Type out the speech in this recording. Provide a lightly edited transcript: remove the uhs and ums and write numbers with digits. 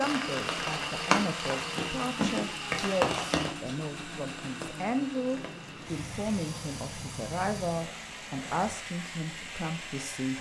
Jumpers after Anatol's departure placed a note from Prince Andrew informing him of his arrival and asking him to come to see